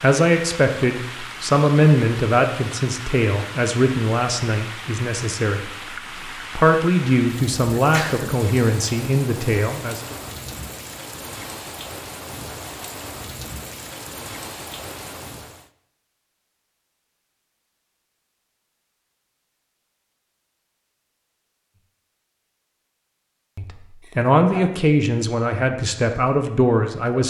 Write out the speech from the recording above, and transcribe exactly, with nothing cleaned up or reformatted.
As I expected, some amendment of Atkinson's tale as written last night is necessary, partly due to some lack of coherency in the tale as and on the occasions when I had to step out of doors, I was